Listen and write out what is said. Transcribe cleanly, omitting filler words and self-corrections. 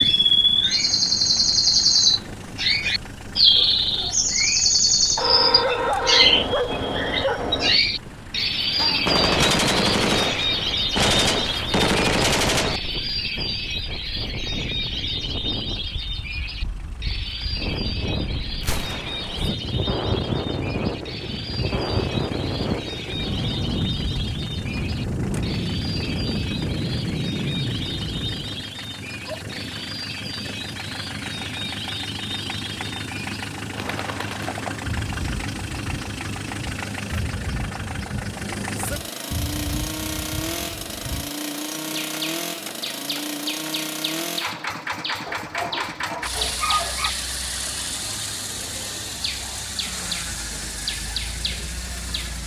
(no speech)